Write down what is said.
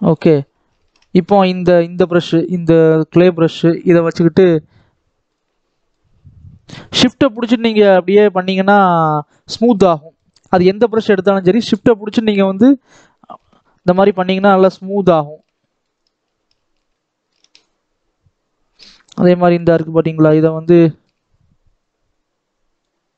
Okay, இப்போ இந்த brush, இந்த க்ளே ப்ரஷ்ஷு இதை வச்சுக்கிட்டு ஷிஃப்ட்டை பிடிச்சிட்டு நீங்கள் அப்படியே பண்ணிங்கன்னா ஸ்மூத் ஆகும். அது எந்த ப்ரஷ் எடுத்தாலும் சரி, ஷிஃப்ட்டை பிடிச்சி நீங்கள் வந்து இந்த மாதிரி பண்ணிங்கன்னா நல்லா ஸ்மூத் ஆகும். அதே மாதிரி இந்த இருக்குது பார்த்தீங்களா, இதை வந்து